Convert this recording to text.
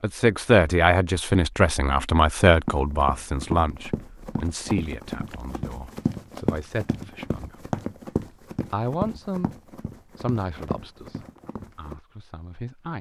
At 6:30 I had just finished dressing after my third cold bath since lunch, when Celia tapped on the door. So I said to the fishmonger, "I want some nice lobsters." Asked for some of his ice.